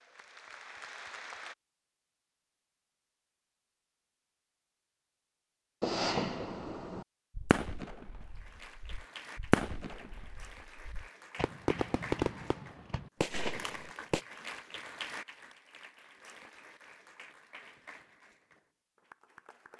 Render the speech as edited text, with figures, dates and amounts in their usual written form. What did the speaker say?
(no speech)